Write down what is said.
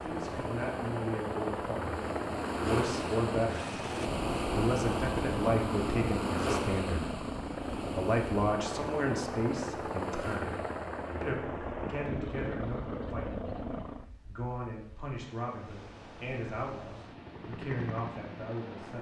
Worse or better, unless a definite life were taken as a standard. A life lodged somewhere in space and time. Getting together enough for a fight. Gone and punished Robin Hood and his outlaws for carrying off that valuable